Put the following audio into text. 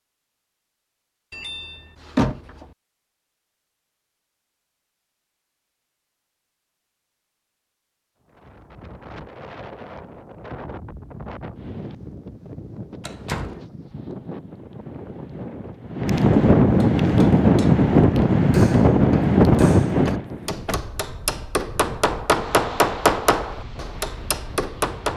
(no speech)